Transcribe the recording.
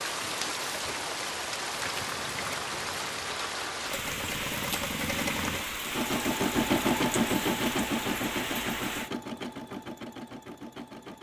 (no speech)